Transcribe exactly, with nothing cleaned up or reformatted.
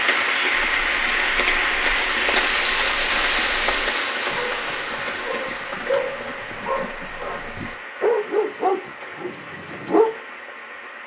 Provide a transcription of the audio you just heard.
(no speech)